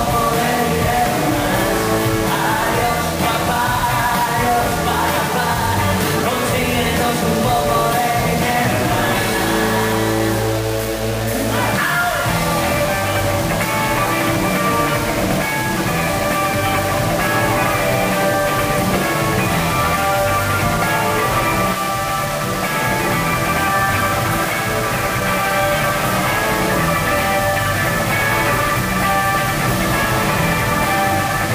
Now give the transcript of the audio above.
(no speech)